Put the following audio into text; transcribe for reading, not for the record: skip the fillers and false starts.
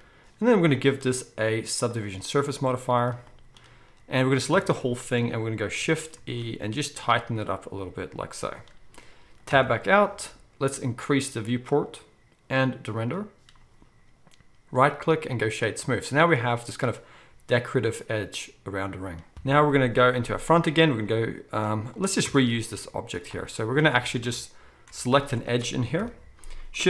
And then we're going to give this a subdivision surface modifier. And we're going to select the whole thing and we're going to go Shift E and just tighten it up a little bit like so. Tab back out. Let's increase the viewport and the render. Right click and go Shade Smooth. So now we have this kind of decorative edge around the ring. Now we're going to go into our front again. We're going to go, let's just reuse this object here. So we're going to actually just select an edge in here.